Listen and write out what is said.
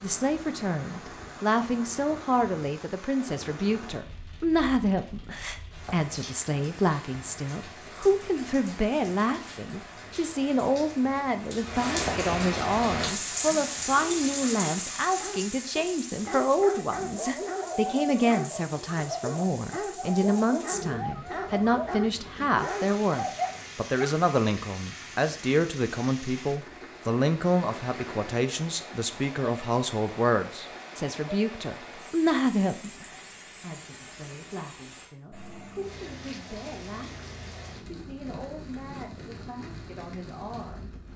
The slave returned, laughing so heartily that the Princess rebuked her. "Madam," answered the slave, laughing still, "who can forbear laughing to see an old man with a basket on his arm full of fine new lamps asking to change them for old ones?" They came again several times for more, and in a month's time had not finished half their work. But there is another Lincoln, as dear to the common people, the Lincoln of happy quotations, the speaker of household words. Says rebuked her. "Madam," answered the slave, laughing still, "who can forbear laughing to see an old man with a basket on his arm